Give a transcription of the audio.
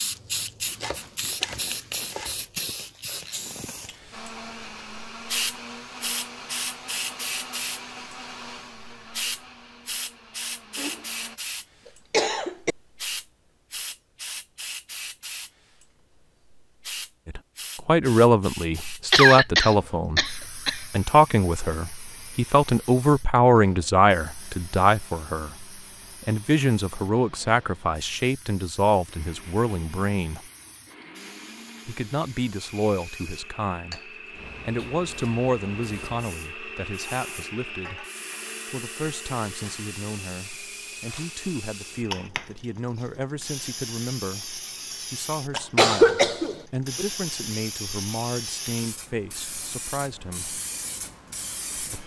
Quite irrelevantly, still at the telephone, and talking with her, he felt an overpowering desire to die for her, and visions of heroic sacrifice shaped and dissolved in his whirling brain. He could not be disloyal to his kind, and it was to more than Lizzie Connolly that his hat was lifted. For the first time since he had known her, and he too had the feeling that he had known her ever since he could remember, he saw her smile, and the difference it made to her marred, stained face surprised him.